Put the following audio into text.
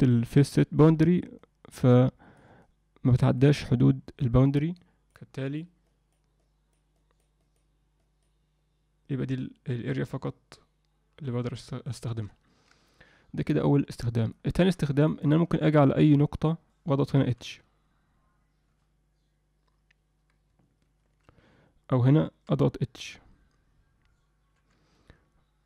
الفيرست سيت باوندري فما بتعداش حدود الباوندري، كالتالي يبقى دي الاريا فقط اللي بقدر استخدمها. ده كده اول استخدام. التاني استخدام ان انا ممكن اجي على اي نقطة واضغط هنا اتش، او هنا اضغط اتش